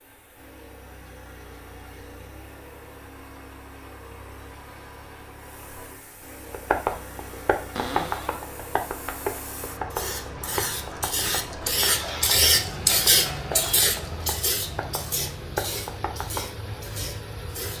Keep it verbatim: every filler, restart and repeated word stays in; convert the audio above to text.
(no speech)